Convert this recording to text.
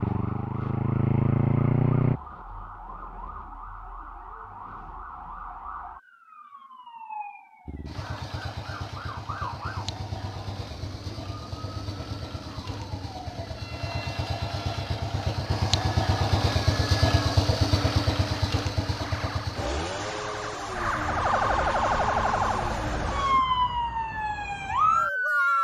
(no speech)